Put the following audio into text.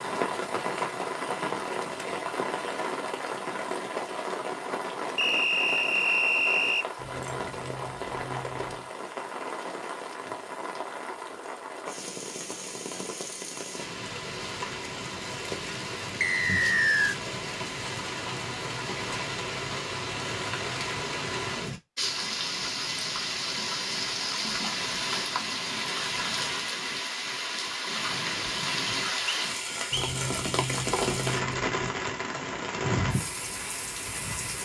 (no speech)